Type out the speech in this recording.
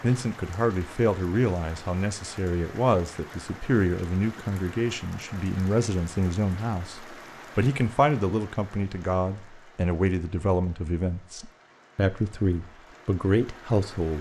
Vincent could hardly fail to realize how necessary it was that the superior of the new congregation should be in residence in his own house, but he confided the little company to God and awaited the development of events. Chapter 3. A Great Household.